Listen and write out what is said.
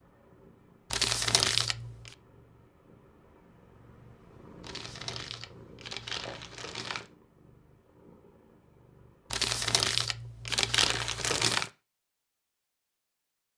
(no speech)